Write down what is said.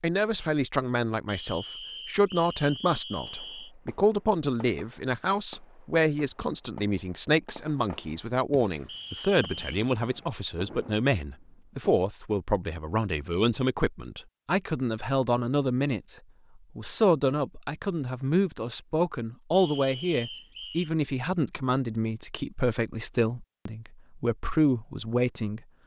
A nervous, highly strung man like myself should not and must not be called upon to live in a house where he is constantly meeting snakes and monkeys without warning. The 3rd Battalion will have its officers but no men. The 4th will probably have a rendezvous and some equipment. I couldn't have held on another minute. I was so done up I couldn't have moved or spoken all the way here, even if he hadn't commanded me to keep perfectly still, where Prue was waiting.